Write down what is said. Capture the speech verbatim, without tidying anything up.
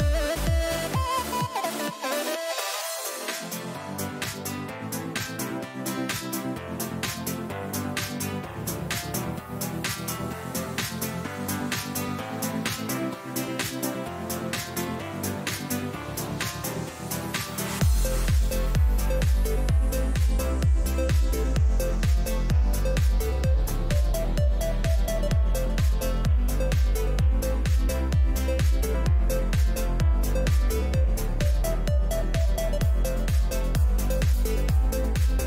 (no speech)